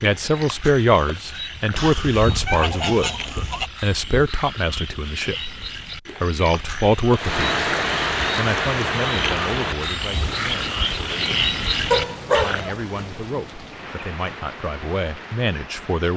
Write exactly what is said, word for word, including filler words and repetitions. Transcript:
We had several spare yards, and two or three large spars of wood, and a spare topmast or two in the ship. I resolved to fall to work with these, and I flung as many of them overboard as I could manage, tying every one with a rope, that they might not drive away, manage for their